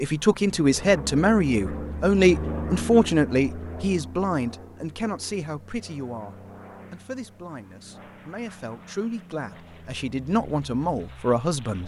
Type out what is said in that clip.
if he took into his head to marry you. Only, unfortunately, he is blind and cannot see how pretty you are. And for this blindness, Maya felt truly glad, as she did not want a mole for a husband.